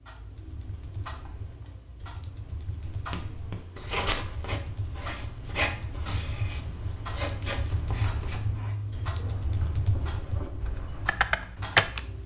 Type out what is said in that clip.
(no speech)